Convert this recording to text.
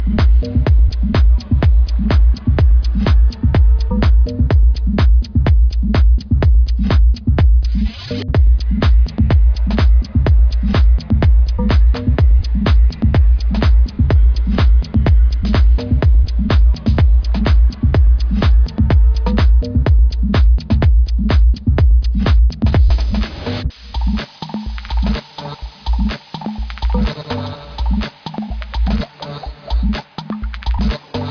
(no speech)